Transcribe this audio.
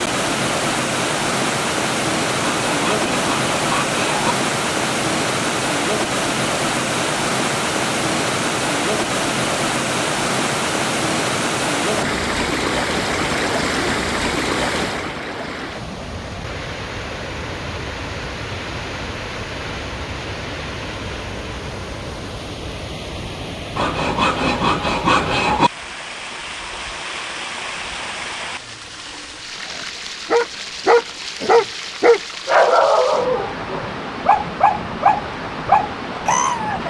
(no speech)